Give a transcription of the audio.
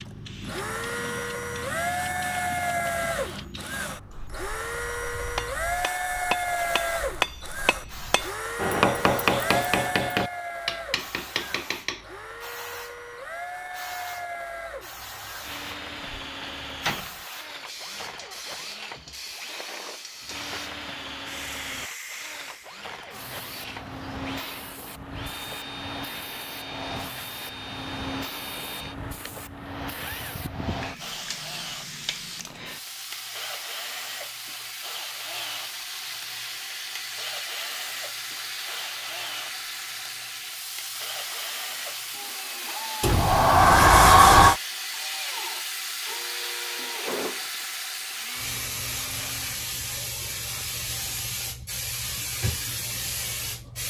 (no speech)